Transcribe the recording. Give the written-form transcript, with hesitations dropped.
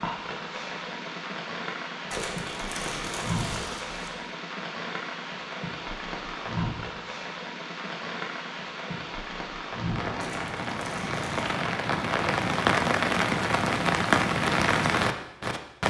(no speech)